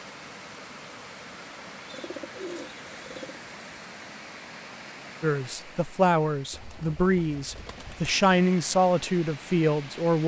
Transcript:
The flowers, the breeze, the shining solitude of fields or